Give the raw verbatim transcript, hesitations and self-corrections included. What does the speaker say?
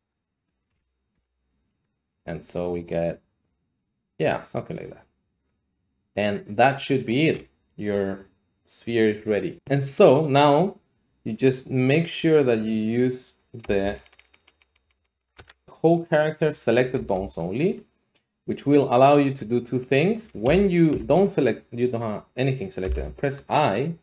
And so we get, yeah, something like that. And that should be it. Your sphere is ready. And so now you just make sure that you use the whole character selected bones only, which will allow you to do two things. When you don't select, you don't have anything selected, and press I,